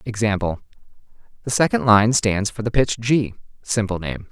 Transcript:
Example: the second line stands for the pitch G, simple name.